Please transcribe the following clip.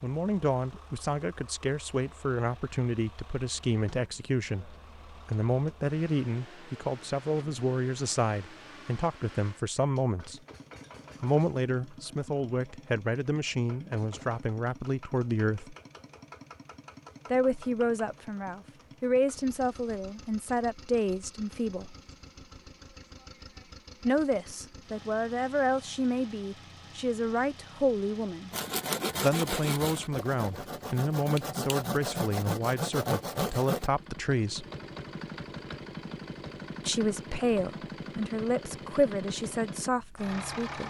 When morning dawned, Usanga could scarce wait for an opportunity to put his scheme into execution. And the moment that he had eaten, he called several of his warriors aside and talked with them for some moments. A moment later, Smith Oldwick had righted the machine and was dropping rapidly toward the earth. Therewith he rose up from Ralph, who raised himself a little and sat up dazed and feeble. Know this, that whatever else she may be, she is a right holy woman. Then the plane rose from the ground, and in a moment it soared gracefully in a wide circle until it topped the trees. She was pale, and her lips quivered as she said softly and sweetly,